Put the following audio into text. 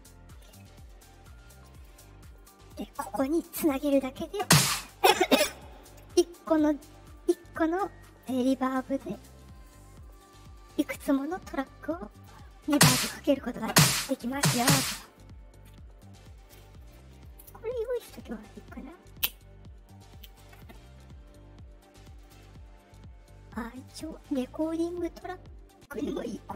でここにつなげるだけで1個のリバーブでいくつものトラックをリバーブかけることができますよ。これ用意しとけばいいかな。一応レコーディングトラックでもいい。こ